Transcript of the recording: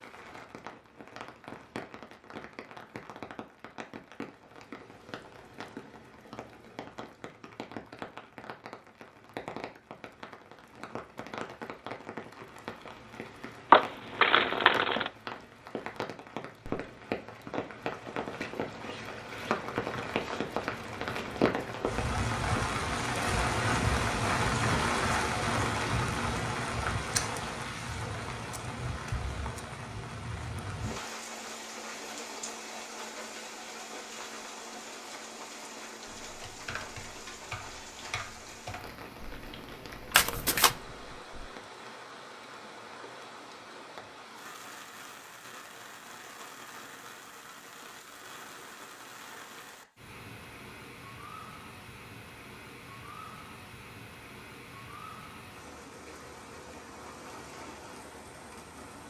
(no speech)